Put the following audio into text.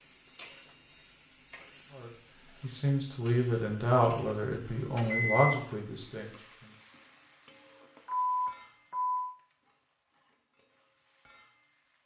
However, he seems to leave it in doubt whether it be only logically distinct from